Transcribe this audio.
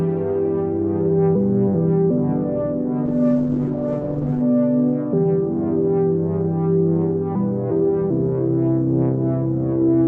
(no speech)